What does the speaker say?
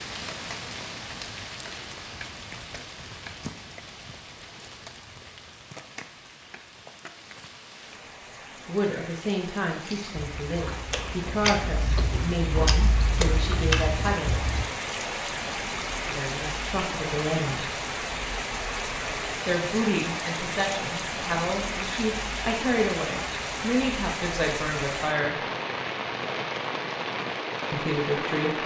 would at the same time teach them to live, because it made one to which she gave that title. There's a profitable end. Their booty and possessions, cattle and sheep, I carried away. Many captives I burned with fire. Completed their tree.